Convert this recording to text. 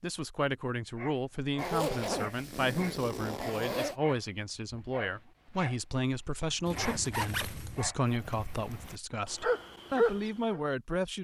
This was quite according to rule, for the incompetent servant, by whomsoever employed, is always against his employer. Why, he's playing his professional tricks again, Raskolnikov thought with disgust. I believe my word, perhaps you